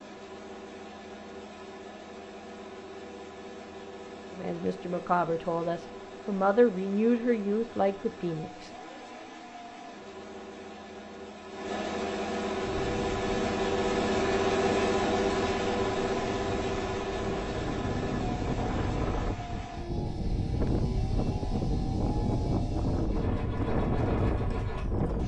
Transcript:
As Mr. Micawber told us, her mother renewed her youth like the phoenix.